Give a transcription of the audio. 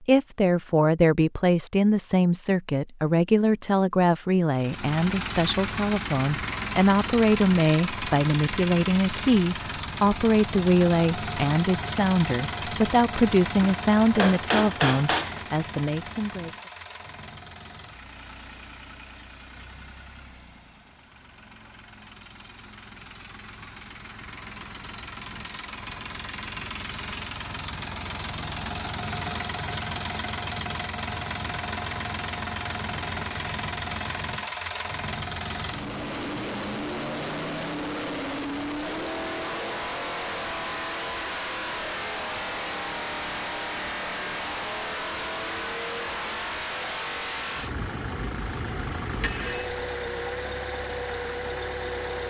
If therefore there be placed in the same circuit a regular telegraph relay and a special telephone, an operator may, by manipulating a key, operate the relay and its sounder without producing a sound in the telephone as the makes and breaks.